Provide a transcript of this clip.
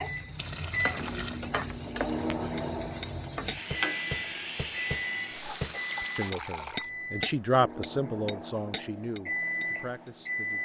With her. And she dropped the simple old song she knew to practice the